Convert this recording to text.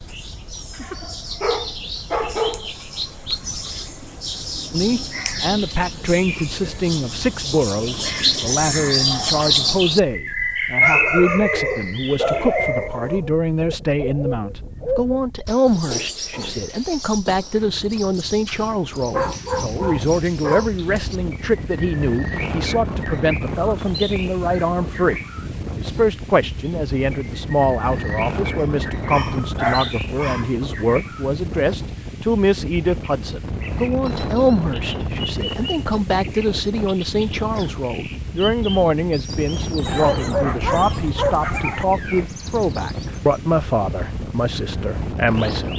And a pack train consisting of 6 burros, the latter in charge of Jose, a half-breed Mexican who was to cook for the party during their stay in the mountain. "Go on to Elmhurst," she said, "and then come back to the city on the St. Charles Road." So, resorting to every wrestling trick that he knew, he sought to prevent the fellow from getting the right arm free. His first question, as he entered the small outer office where Mr. Compton's stenographer and his worked, was addressed to Miss Edith Hudson. "Go on to Elmhurst," she said, "and then come back to the city on the St. Charles Road." During the morning, as Vince was walking through the shop, he stopped to talk with Throwback. "Brought my father, my sister, and myself.